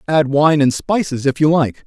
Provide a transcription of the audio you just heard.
Add wine and spices if you like.